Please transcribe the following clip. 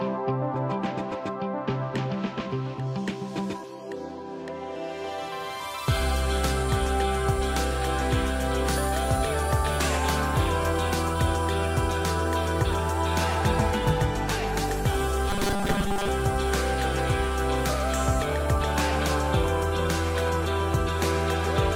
(no speech)